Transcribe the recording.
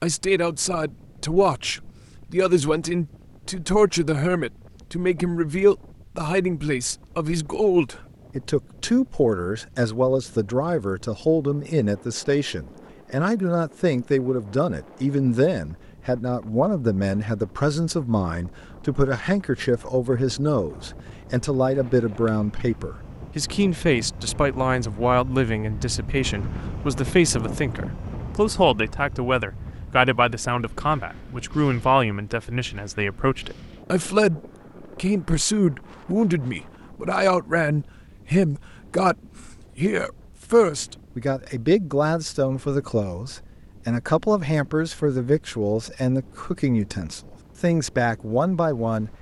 I stayed outside to watch. The others went in to torture the hermit, to make him reveal the hiding place of his gold. It took 2 porters as well as the driver to hold him in at the station, and I do not think they would have done it, even then, had not one of the men had the presence of mind to put a handkerchief over his nose and to light a bit of brown paper. His keen face, despite lines of wild living and dissipation, was the face of a thinker. Close hauled, they tacked to weather, guided by the sound of combat, which grew in volume and definition as they approached it. I fled. Cain pursued, wounded me, but I outran him, got here first. We got a big Gladstone for the clothes, and a couple of hampers for the victuals and the cooking utensils. Things back one by one